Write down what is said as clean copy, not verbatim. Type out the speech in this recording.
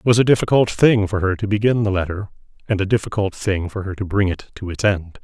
was a difficult thing for her to begin the letter, and a difficult thing for her to bring it to its end.